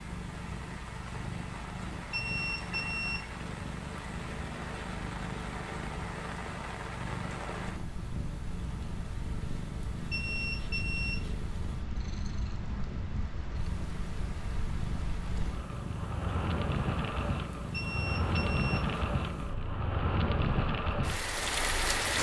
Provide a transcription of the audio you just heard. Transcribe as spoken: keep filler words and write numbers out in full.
(no speech)